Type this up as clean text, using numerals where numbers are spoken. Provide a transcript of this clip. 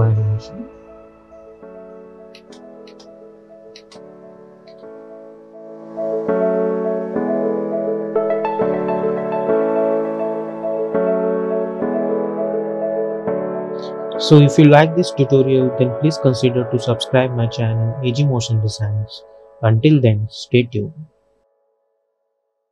えるんですね。So if you like this tutorial, then please consider to subscribe my channel AG Motion Designs. Until then, stay tuned.